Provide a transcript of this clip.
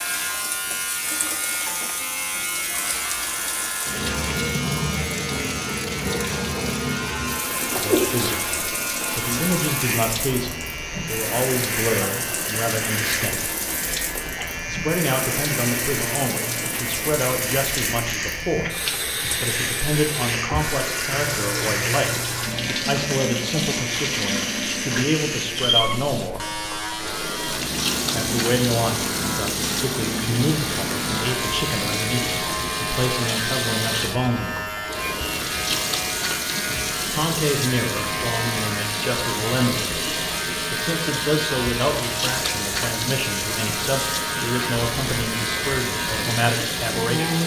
If the images did not paste, they will always blur rather than distend. Spreading out depended on the prism only. It can spread out just as much as before, but if it depended on the complex character of white light, isolated simple constituents should be able to spread out no more. After waiting a long time, quickly removed the cover and ate the chicken underneath it, replacing and covering up the bones. Concave mirror falling in is just as limited, but since it does so without refraction or transmission to any substance, there is no accompanying dispersion or chromatic aberration.